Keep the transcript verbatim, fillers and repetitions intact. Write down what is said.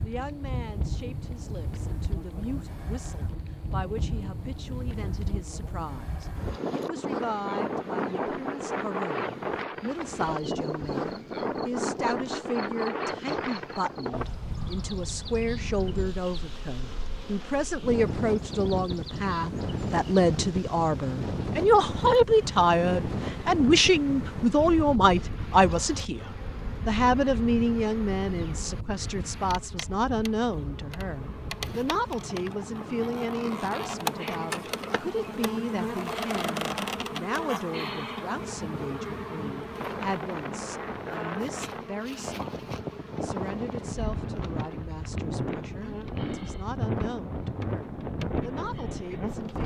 The young man shaped his lips into the mute whistle by which he habitually vented his surprise. It was revived by the appearance of a rogue, middle-sized young man, his stoutish figure tightly buttoned into a square-shouldered overcoat, who presently approached along the path that led to the arbor. "And you're horribly tired, and wishing with all your might I wasn't here." The habit of meeting young men in sequestered spots was not unknown to her. The novelty was in feeling any embarrassment about it. Could it be that the hand, now adored with Routh's engagement ring, had once, on this very spot, surrendered itself to the riding master's pressure? It was not unknown to her. The novelty was in